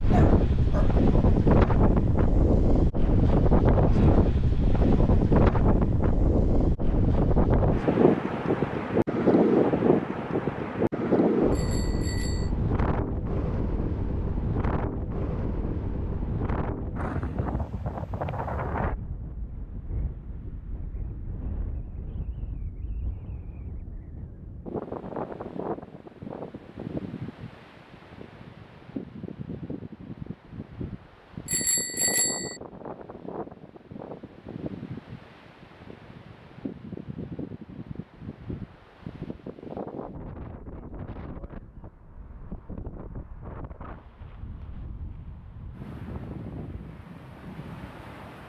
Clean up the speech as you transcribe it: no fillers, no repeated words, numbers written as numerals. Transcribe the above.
(no speech)